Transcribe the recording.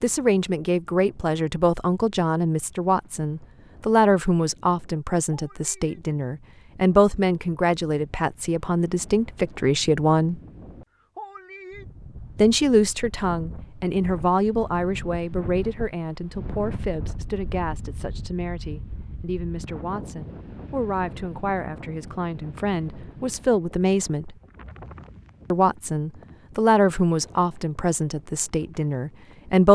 This arrangement gave great pleasure to both Uncle John and Mr. Watson, the latter of whom was often present at the state dinner, and both men congratulated Patsy upon the distinct victory she had won. Then she loosed her tongue, and in her voluble Irish way berated her aunt until poor Phibbs stood aghast at such temerity, and even Mr. Watson, who arrived to inquire after his client and friend, was filled with amazement. Mr. Watson, the latter of whom was often present at the state dinner, and both